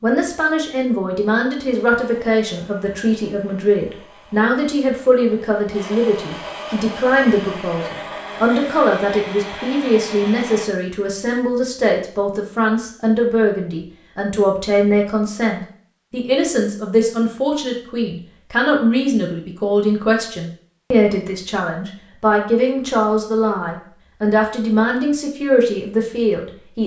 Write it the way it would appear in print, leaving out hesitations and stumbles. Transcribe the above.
When the Spanish envoy demanded his ratification of the Treaty of Madrid, now that he had fully recovered his liberty, he declined the proposal, under colour that it was previously necessary to assemble the states both of France and of Burgundy, and to obtain their consent. The innocence of this unfortunate queen cannot reasonably be called in question. He aided this challenge by giving Charles the lie, and after demanding security of the field, he